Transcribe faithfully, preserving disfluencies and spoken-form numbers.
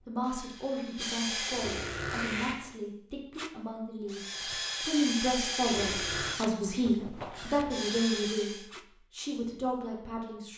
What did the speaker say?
The moss had already begun to fall, and the gnats lay thickly among the leaves. Women pressed forward, as was he. That was the way we were. She with a dog-like paddling